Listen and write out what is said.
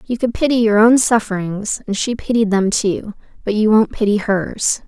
You could pity your own sufferings, and she pitied them too, but you won't pity hers.